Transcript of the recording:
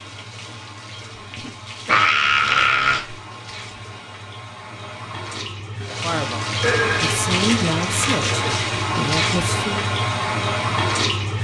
Fireball. The same Mount Silt. The atmosphere.